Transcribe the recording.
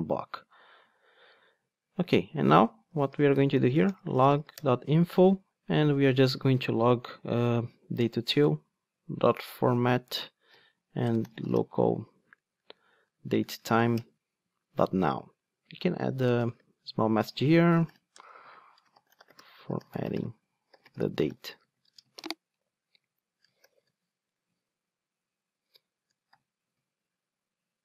block. Okay, and now what we are going to do here, log.info, and we are just going to log date2til.format and local datetime.now. You can add a small message here, formatting the date.